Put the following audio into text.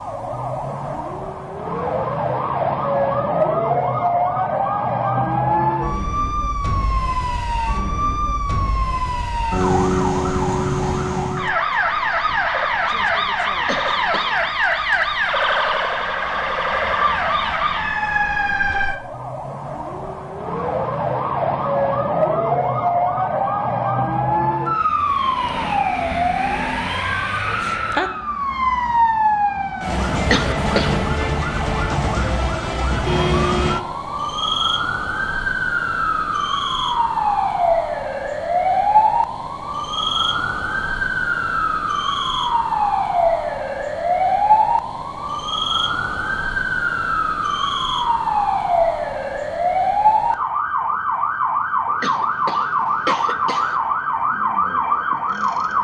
(no speech)